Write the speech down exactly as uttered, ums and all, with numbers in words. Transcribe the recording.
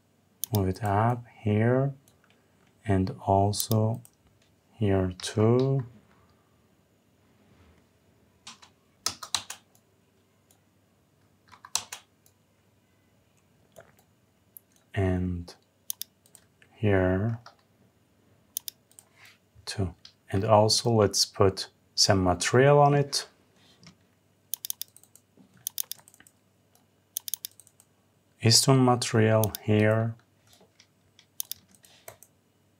move it up here and also here too. And here too. And also let's put some material on it. Eastern material here.